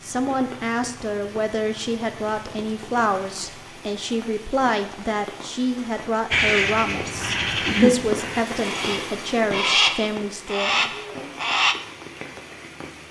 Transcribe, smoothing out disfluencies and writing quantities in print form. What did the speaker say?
Someone asked her whether she had brought any flowers, and she replied that she had brought her ramas. This was evidently a cherished family story.